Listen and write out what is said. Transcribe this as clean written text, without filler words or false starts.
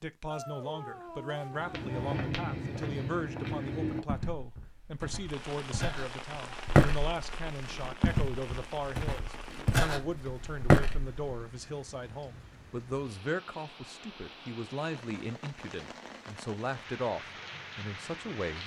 Dick paused no longer, but ran rapidly along the path until he emerged upon the open plateau and proceeded toward the center of the town. When the last cannon shot echoed over the far hills, Colonel Woodville turned away from the door of his hillside home. But though Zverkov was stupid, he was lively and impudent, and so laughed it off, and in such a way